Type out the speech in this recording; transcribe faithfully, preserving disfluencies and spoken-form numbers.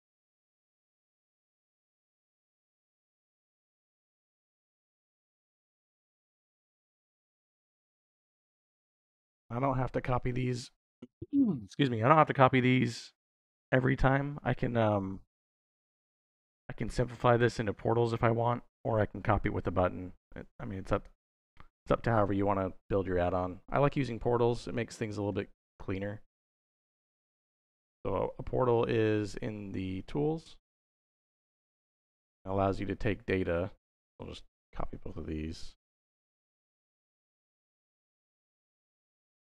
I don't have to copy these. Excuse me. I don't have to copy these every time. I can um I can simplify this into portals if I want, or I can copy with a button. It, I mean, it's up it's up to however you want to build your add-on. I like using portals. It makes things a little bit cleaner. So a portal is in the tools. It allows you to take data. I'll just copy both of these.